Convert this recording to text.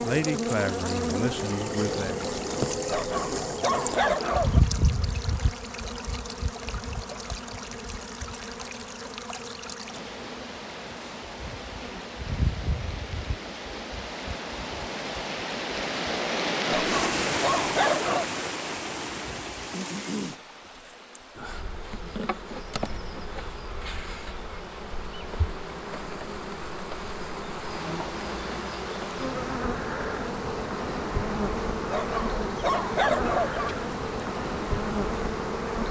Lady Clavering listened with vexed.